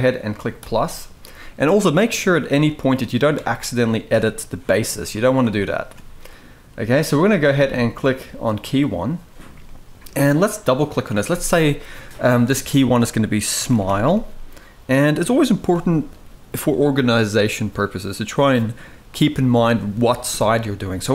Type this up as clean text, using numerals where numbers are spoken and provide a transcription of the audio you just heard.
ahead and click plus. And also make sure at any point that you don't accidentally edit the basis. You don't want to do that. Okay, so we're going to go ahead and click on key 1. And let's double click on this. Let's say this key 1 is going to be smile. And it's always important for organization purposes to try and keep in mind what side you're doing. So